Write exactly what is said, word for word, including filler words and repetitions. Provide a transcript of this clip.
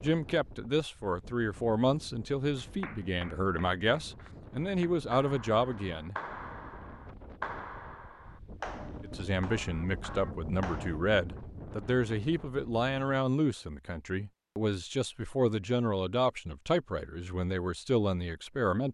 Jim kept at this for three or four months until his feet began to hurt him, I guess, and then he was out of a job again. It's his ambition mixed up with number two red that there's a heap of it lying around loose in the country. It was just before the general adoption of typewriters, when they were still in the experimental